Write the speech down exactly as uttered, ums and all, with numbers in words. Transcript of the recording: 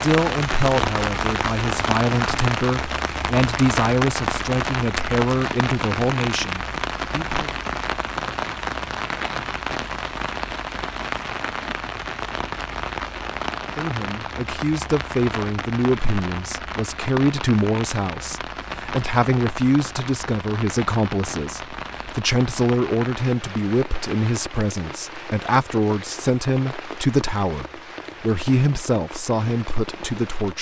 Still impelled, however, by his violent temper, and desirous of striking a terror into the whole nation, Pinham, accused of favoring the new opinions, was carried to More's house, and having refused to discover his accomplices, the Chancellor ordered him to be whipped in his presence, and afterwards sent him to the Tower, where he himself saw him put to the torture.